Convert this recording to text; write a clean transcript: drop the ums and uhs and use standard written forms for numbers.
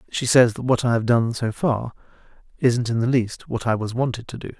She says that what I have done so far isn't in the least what I was wanted to do.